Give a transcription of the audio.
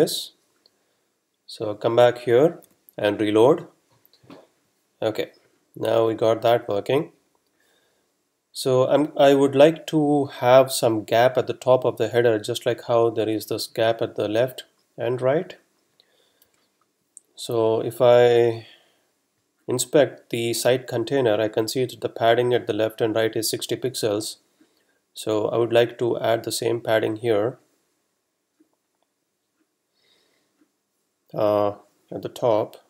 this. So come back here and reload. Okay, now we got that working. So I would like to have some gap at the top of the header, just like how there is this gap at the left and right. So if I inspect the site container, I can see that the padding at the left and right is 60 pixels. So I would like to add the same padding here at the top.